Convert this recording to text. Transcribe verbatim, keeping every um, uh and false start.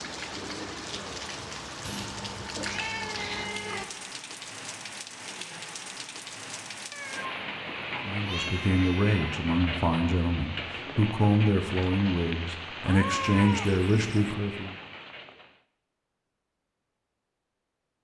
Became the rage among the fine gentlemen, who combed their flowing wigs and exchanged their richly perfumed